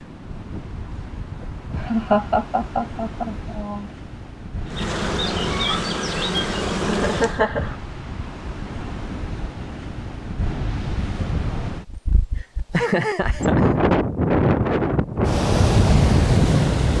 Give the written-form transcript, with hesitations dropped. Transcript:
(no speech)